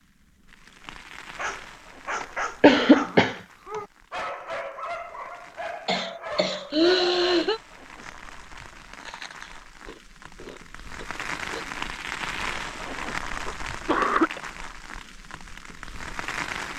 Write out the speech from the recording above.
(no speech)